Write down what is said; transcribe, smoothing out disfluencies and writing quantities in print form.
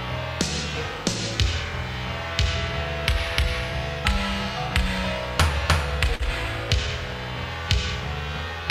(no speech)